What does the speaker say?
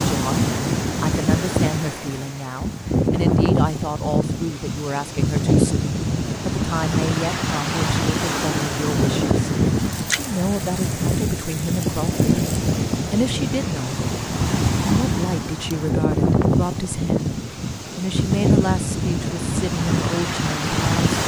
John, I can understand her feeling now, and indeed I thought all through that you were asking her too soon, but the time may yet come when she will think better of your wishes. Did she know of that encounter between him and Crawford? And if she did know, in what light did she regard it, and robbed his hand? And as she made her last speech, was sitting in the old chair in the house,